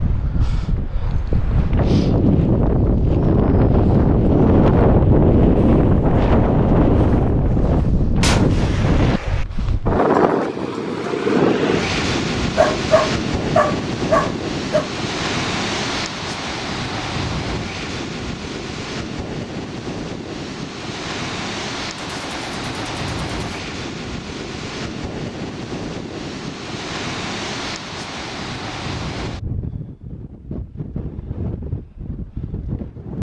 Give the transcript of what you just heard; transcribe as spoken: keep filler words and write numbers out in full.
(no speech)